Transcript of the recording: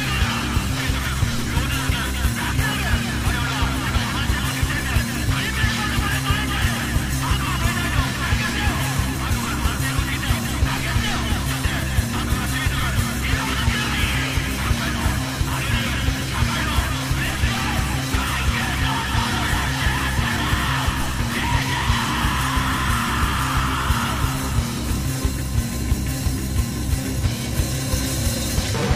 (no speech)